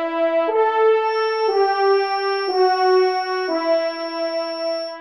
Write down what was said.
(no speech)